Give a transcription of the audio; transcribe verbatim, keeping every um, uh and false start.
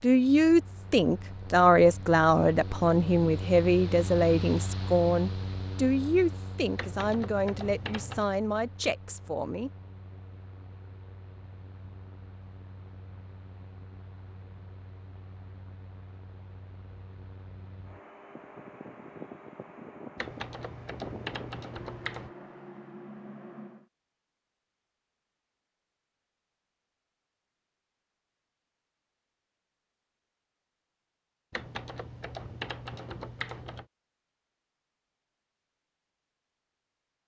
"Do you think," Darius glowered upon him with heavy, desolating scorn, "do you think as I'm going to let you sign my cheques for me?"